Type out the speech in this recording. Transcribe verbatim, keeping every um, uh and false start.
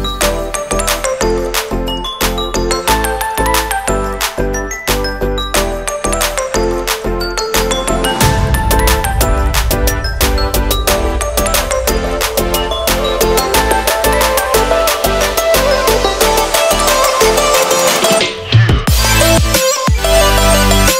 (no speech)